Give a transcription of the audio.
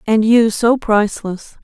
and you so priceless.